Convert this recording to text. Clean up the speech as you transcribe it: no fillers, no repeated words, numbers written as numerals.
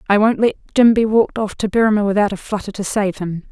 I won't let Jim be walked off to Berrima without a flutter to save him.